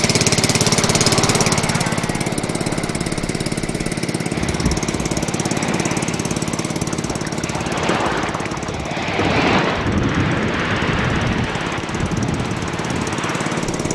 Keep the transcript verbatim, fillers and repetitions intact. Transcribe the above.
(no speech)